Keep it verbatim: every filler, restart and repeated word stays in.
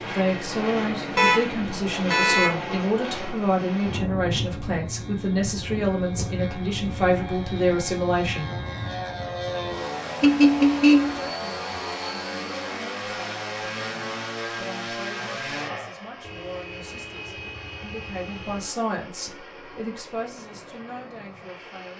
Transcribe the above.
They accelerate the decomposition of the soil in order to provide a new generation of plants with the necessary elements in a condition favourable to their assimilation. Indicated by science. It exposes us to no danger of failing.